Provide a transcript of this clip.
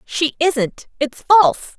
She isn't. It's false.